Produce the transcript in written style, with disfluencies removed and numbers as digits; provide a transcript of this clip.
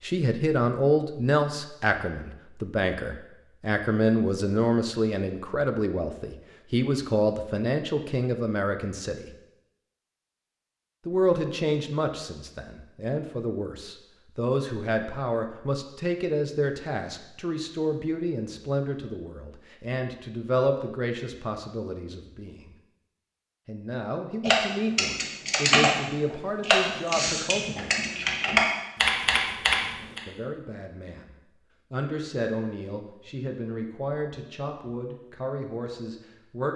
She had hit on old Nels Ackerman, the banker. Ackerman was enormously and incredibly wealthy. He was called the financial king of American City. The world had changed much since then, and for the worse. Those who had power must take it as their task to restore beauty and splendor to the world, and to develop the gracious possibilities of being. And now he was to meet one. It was to be a part of his job to cultivate. A very bad man. Under said O'Neill, she had been required to chop wood, curry horses, work